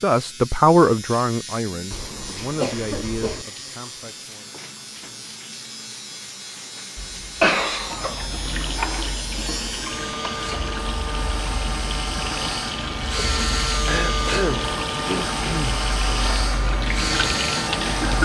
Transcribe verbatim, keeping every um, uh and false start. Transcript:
Thus, the power of drawing iron is one of the ideas of the complex form.